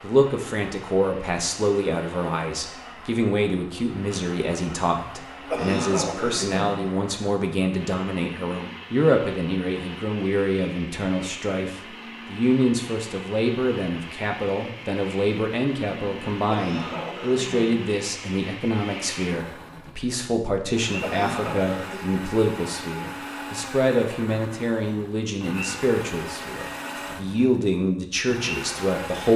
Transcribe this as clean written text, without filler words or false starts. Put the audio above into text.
The look of frantic horror passed slowly out of her eyes, giving way to acute misery as he talked, and as his personality once more began to dominate her own. Europe, at any rate, had grown weary of internal strife. The unions, first of labor, then of capital, then of labor and capital combined, illustrated this in the economic sphere, the peaceful partition of Africa in the political sphere, the spread of humanitarian religion in the spiritual sphere, the yielding the churches throughout the whole